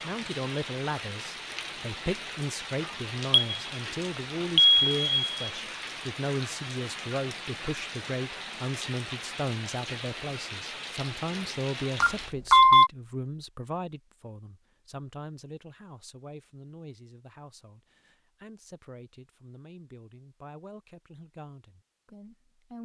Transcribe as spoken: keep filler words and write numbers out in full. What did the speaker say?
Mounted on little ladders, they pick and scrape with knives until the wall is clear and fresh, with no insidious growth to push the great uncemented stones out of their places. Sometimes there will be a separate suite of rooms provided for them, sometimes a little house away from the noises of the household, and separated from the main building by a well-kept little garden.